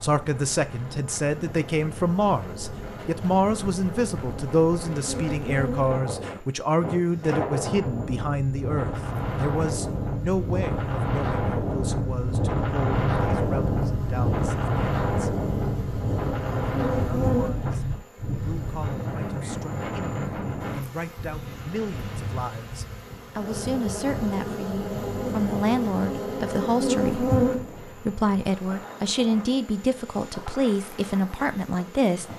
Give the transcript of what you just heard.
Sarka II had said that they came from Mars, yet Mars was invisible to those in the speeding air cars, which argued that it was hidden behind the Earth. There was no way of knowing how close it was to the home of these rebels in Dallas and Kansas. Otherwise, the blue column might have struck in and wiped out millions of lives. I will soon ascertain that for you, from the landlord of the hostelry, replied Edward. I should indeed be difficult to please if an apartment like this